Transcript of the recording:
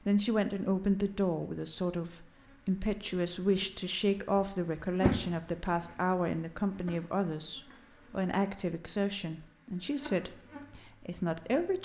Then she went and opened the door with a sort of impetuous wish to shake off the recollection of the past hour in the company of others, or an active exertion. And she said, "It's not every